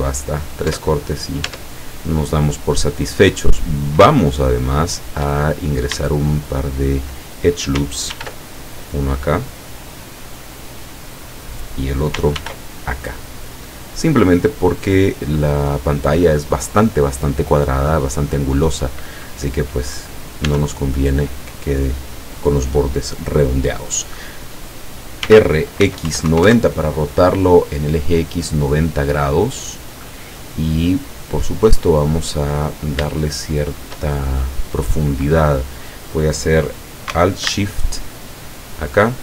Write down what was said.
basta 3 cortes y nos damos por satisfechos. Vamos además a ingresar un par de edge loops, uno acá y el otro acá, simplemente porque la pantalla es bastante cuadrada, bastante angulosa, así que pues no nos conviene que quede con los bordes redondeados. RX90 para rotarlo en el eje X 90 grados, y por supuesto vamos a darle cierta profundidad. Voy a hacer Alt Shift acá